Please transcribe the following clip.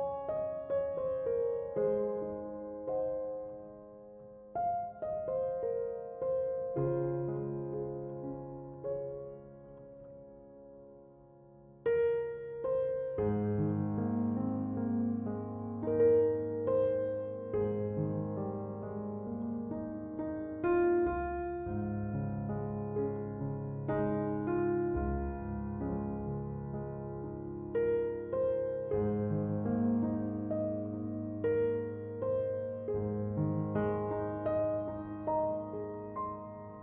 (no speech)